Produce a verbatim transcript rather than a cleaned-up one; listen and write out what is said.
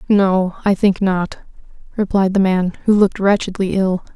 "No, I think not," replied the man, who looked wretchedly ill.